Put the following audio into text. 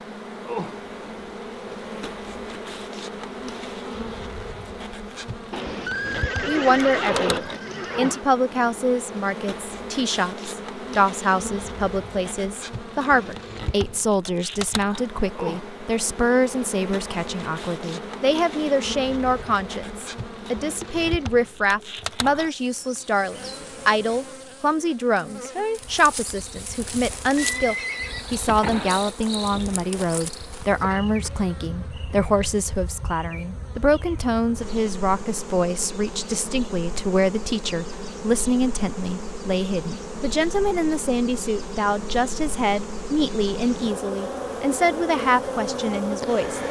We wander everywhere. Into public houses, markets, tea shops, doss houses, public places, the harbor. 8 soldiers dismounted quickly, their spurs and sabers catching awkwardly. They have neither shame nor conscience. A dissipated riffraff, mother's useless darlings, idle, clumsy drones, shop assistants who commit unskillful. He saw them galloping along the muddy road, their armors clanking, their horses' hoofs clattering. The broken tones of his raucous voice reached distinctly to where the teacher, listening intently, lay hidden. The gentleman in the sandy suit bowed just his head, neatly and easily, and said with a half-question in his voice,